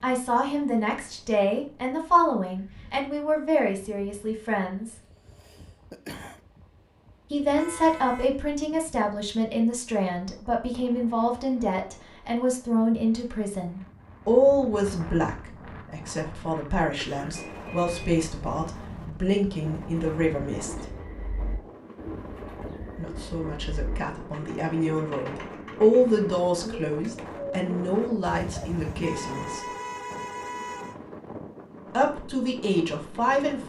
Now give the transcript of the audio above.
I saw him the next day and the following, and we were very seriously friends. He then set up a printing establishment in the Strand, but became involved in debt and was thrown into prison. All was black, except for the parish lamps, well spaced apart, blinking in the river mist. Not so much as a cat on the Avignon road. All the doors closed and no lights in the casings. Up to the age of 45,